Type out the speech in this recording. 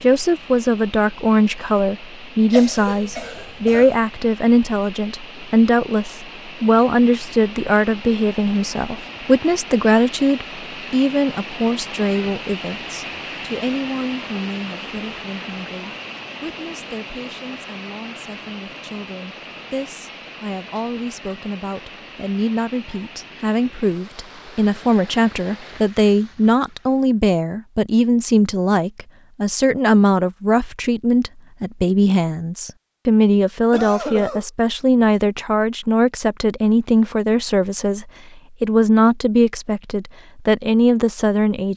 Joseph was of a dark orange color, medium size, very active and intelligent, and doubtless well understood the art of behaving himself. Witness the gratitude even a poor stray will evince to anyone who may have fed it when hungry. Witness their patience and long-suffering with children. This I have already spoken about and need not repeat, having proved in a former chapter that they not only bear, but even seem to like, a certain amount of rough treatment at baby hands. The Committee of Philadelphia especially neither charged nor accepted anything for their services. It was not to be expected that any of the Southern agents